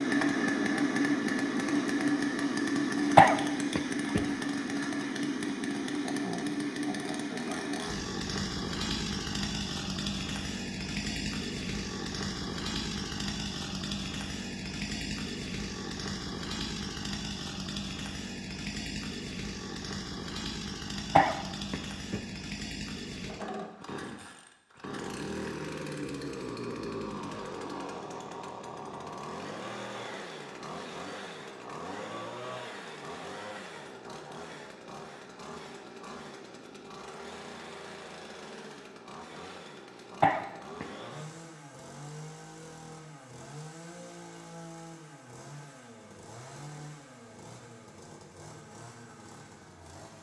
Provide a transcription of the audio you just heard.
(no speech)